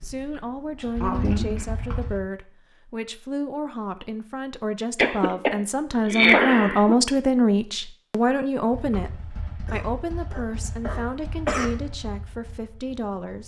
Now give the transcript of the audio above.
Soon all were joining in the chase after the bird, which flew or hopped in front or just above, and sometimes on the ground almost within reach. Why don't you open it? I opened the purse and found it contained a check for $50.